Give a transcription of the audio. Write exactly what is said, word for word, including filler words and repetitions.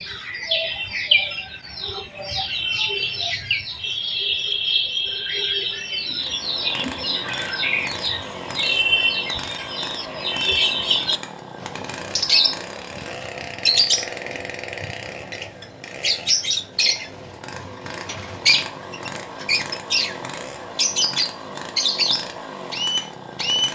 (no speech)